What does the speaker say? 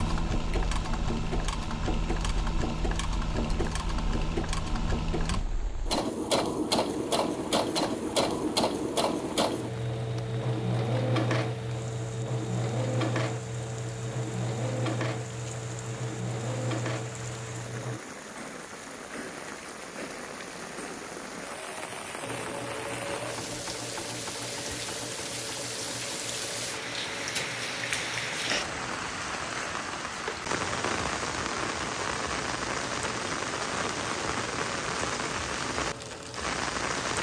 (no speech)